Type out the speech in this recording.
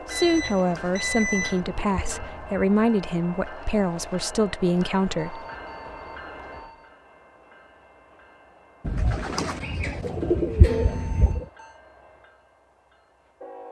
Soon, however, something came to pass that reminded him what perils were still to be encountered.